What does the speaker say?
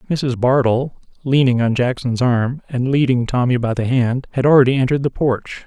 Mrs. Bartle, leaning on Jackson's arm and leading Tommy by the hand, had already entered the porch.